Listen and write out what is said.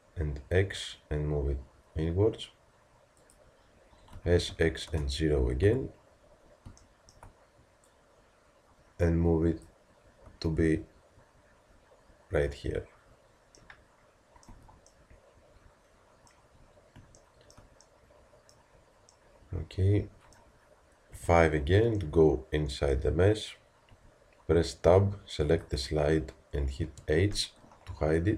and x and move it inwards, has x and 0 again, and move it to be right here. Okay, 5 again to go inside the mesh, press tab, select the slide and hit H to hide it.